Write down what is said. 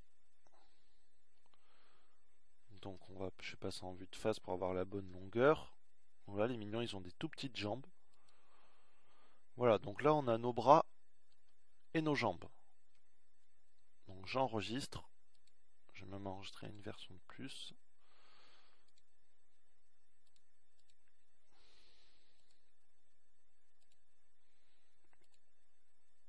Donc je vais passer en vue de face pour avoir la bonne longueur. Voilà, les mignons, ils ont des tout petites jambes. Voilà, donc là on a nos bras et nos jambes. Donc j'enregistre. Je vais même enregistrer une version de plus.